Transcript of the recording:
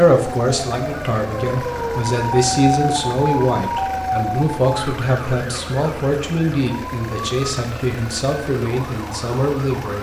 Of course, like the ptarmigan, was at this season snowy white, and Blue Fox would have had small fortune indeed if the chase had himself remained in summer labor.